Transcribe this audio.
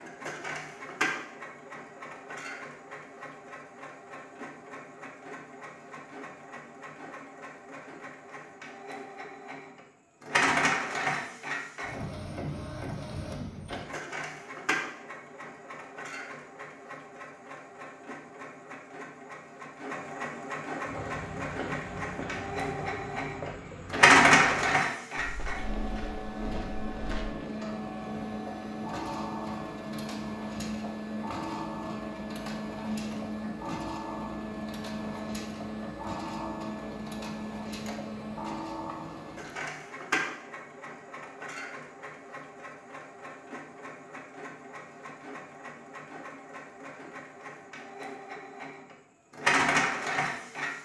(no speech)